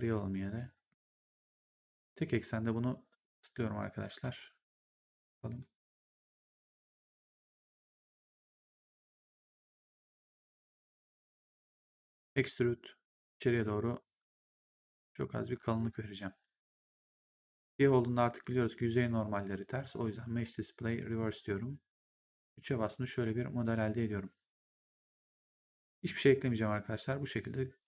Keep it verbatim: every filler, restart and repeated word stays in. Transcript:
Kırıyalım yere. Tek eksende bunu istiyorum arkadaşlar. Bakalım. Extrude içeriye doğru çok az bir kalınlık vereceğim. Siyah olduğunda artık biliyoruz ki yüzey normalleri ters. O yüzden Mesh Display Reverse diyorum. üçe bastığımda şöyle bir model elde ediyorum. Hiçbir şey eklemeyeceğim arkadaşlar. Bu şekilde